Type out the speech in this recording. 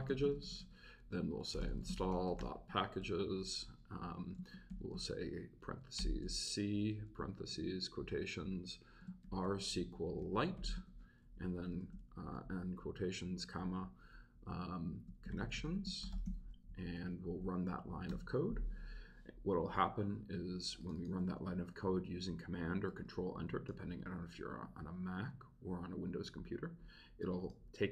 packages. Then we'll say install.packages. We'll say parentheses C, parentheses, quotations, RSQLite, and then and quotations, comma, connections, and we'll run that line of code. What will happen is when we run that line of code using Command or Control Enter, depending on if you're on a Mac or on a Windows computer, it'll take